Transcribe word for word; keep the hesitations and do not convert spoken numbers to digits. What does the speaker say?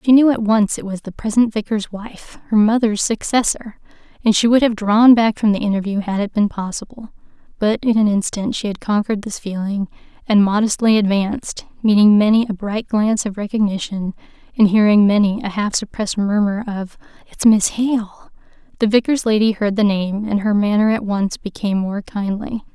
She knew at once it was the present vicar's wife, her mother's successor, and she would have drawn back from the interview had it been possible. But in an instant she had conquered this feeling, and modestly advanced, meeting many a bright glance of recognition, and hearing many a half-suppressed murmur of, "It's Miss Hale." The vicar's lady heard the name, and her manner at once became more kindly.